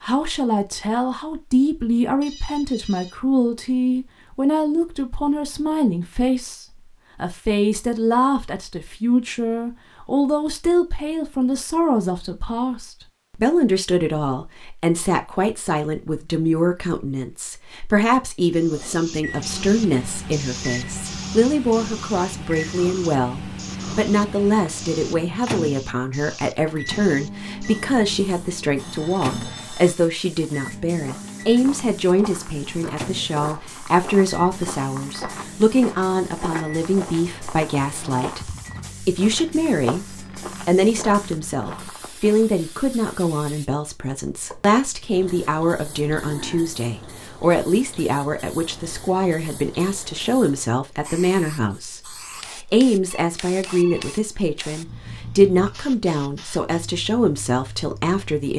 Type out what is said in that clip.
How shall I tell how deeply I repented my cruelty when I looked upon her smiling face, a face that laughed at the future, although still pale from the sorrows of the past? Belle understood it all, and sat quite silent with demure countenance, perhaps even with something of sternness in her face. Lily bore her cross bravely and well, but not the less did it weigh heavily upon her at every turn, because she had the strength to walk, as though she did not bear it. Ames had joined his patron at the show after his office hours, looking on upon the living beef by gaslight. If you should marry, and then he stopped himself, feeling that he could not go on in Belle's presence. Last came the hour of dinner on Tuesday, or at least the hour at which the squire had been asked to show himself at the manor house. Ames, as by agreement with his patron, did not come down so as to show himself till after the